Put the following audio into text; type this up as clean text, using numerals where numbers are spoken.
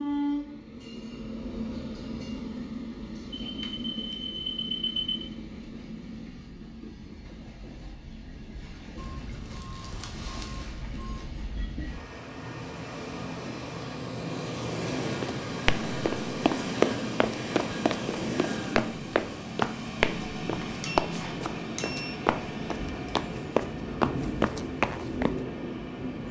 (no speech)